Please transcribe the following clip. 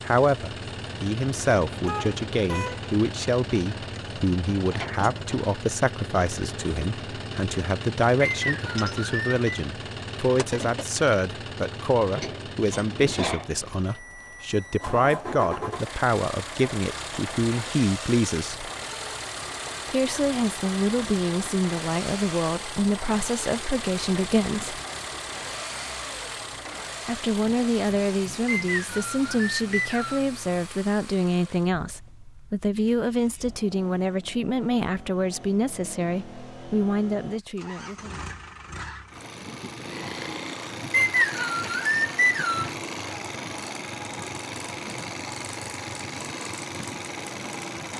However, he himself would judge again who it shall be whom he would have to offer sacrifices to him, and to have the direction of matters of religion. For it is absurd that Korah, who is ambitious of this honour, should deprive God of the power of giving it to whom he pleases. Scarcely has the little being seen the light of the world, and the process of purgation begins. After one or the other of these remedies, the symptoms should be carefully observed without doing anything else. With a view of instituting whatever treatment may afterwards be necessary, we wind up the treatment with a...